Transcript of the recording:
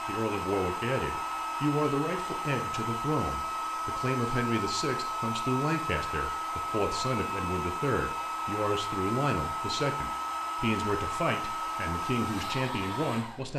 The Earl of Warwick added, "You are the rightful heir to the throne. The claim of Henry VI comes through Lancaster, the fourth son of Edward III. Yours through Lionel II. He is where to fight, and the king whose champion won will stand